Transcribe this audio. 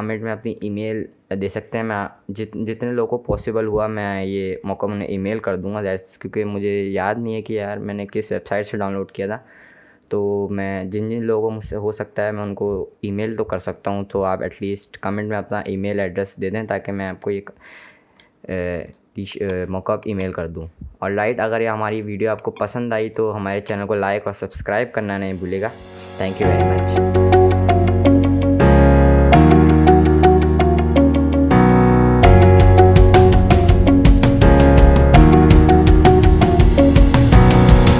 Comment में अपनी email दे सकते हैं। मैं जितने लोगों को पॉसिबल हुआ मैं ये मौका उन्हें ईमेल कर दूँगा, क्योंकि मुझे याद नहीं है कि यार मैंने किस वेबसाइट से डाउनलोड किया था। तो मैं जिन लोगों को मुझसे हो सकता है मैं उनको ईमेल तो कर सकता हूँ। तो आप एटलीस्ट कमेंट में अपना ईमेल एड्रेस दे दें ताकि मैं आपको एक मॉकअप ईमेल कर दूँ। और अगर ये हमारी वीडियो आपको पसंद आई तो हमारे चैनल को लाइक और सब्सक्राइब करना नहीं भूलिएगा। Thank you very much.